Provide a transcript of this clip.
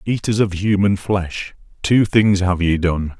eaters of human flesh, 2 things have ye done.